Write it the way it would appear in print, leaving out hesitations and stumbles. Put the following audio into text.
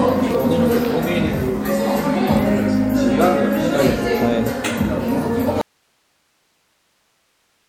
(no speech)